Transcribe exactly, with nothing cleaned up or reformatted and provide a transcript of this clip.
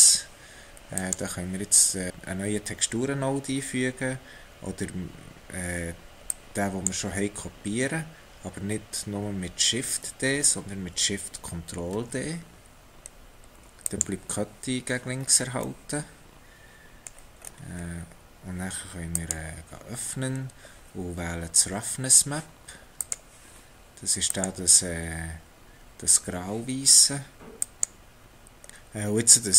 Ritz. Äh, da können wir jetzt äh, einen neuen Texturen-Node einfügen oder äh, den, den wir schon haben, kopieren, aber nicht nur mit Shift D, sondern mit Shift Control D. Dann bleibt die Kette gegen links erhalten. Äh, und dann können wir äh, öffnen und wählen das Roughness Map. Das ist da das, äh, das Grau-Weisse. Äh, und jetzt das